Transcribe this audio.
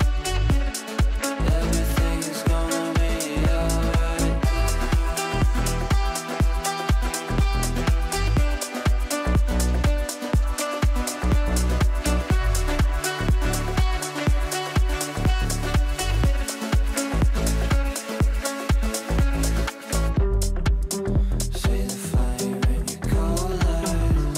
(no speech)